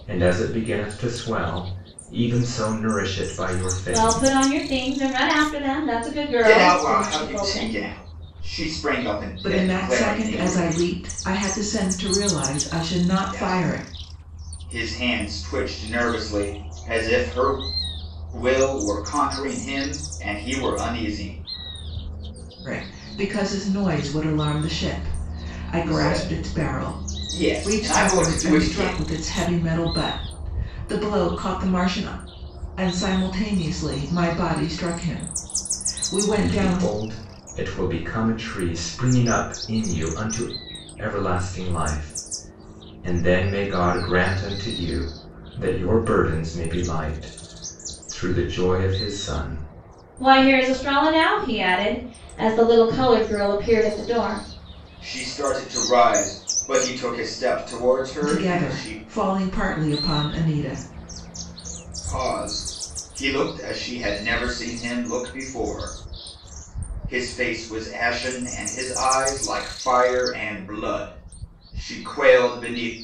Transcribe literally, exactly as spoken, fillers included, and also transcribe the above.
and as it beginneth to swell, even so nourish it by your faith. Well, put on your things and run after them. That's a good girl. Get out while I get out. She sprang up and... But in that second, as I leaped, I had the sense to realize I should not fire it. His hands twitched nervously, as if her will were conquering him, and he were uneasy. Right, because his noise would alarm the ship. I grasped its barrel, yes, reached upward and struck with its heavy metal butt. The blow caught the Martian, and simultaneously my body struck him. We went down. Behold, it will become a tree springing up in you unto everlasting life. And then may God grant unto you that your burdens may be light, through the joy of his Son. Why, here is Estrella now, he added, as the little colored girl appeared at the door. She started to rise, but he took a step towards her. Together, she... falling partly upon Anita. Paused. He looked as she had never seen him look before. His face was ashen, and his eyes like fire and blood. She quailed beneath